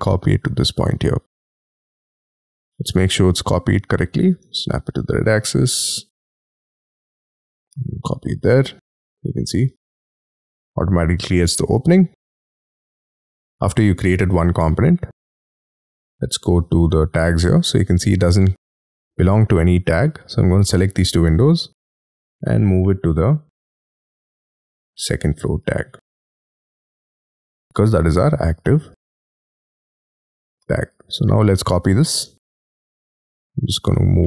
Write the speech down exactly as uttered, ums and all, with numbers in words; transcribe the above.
copy it to this point here. Let's make sure it's copied correctly. Snap it to the red axis. Copy it there. You can see automatically creates the opening. After you created one component, let's go to the tags here. So you can see it doesn't belong to any tag. So I'm going to select these two windows and move it to the second float tag, because that is our active tag. So now let's copy this. I'm just going to move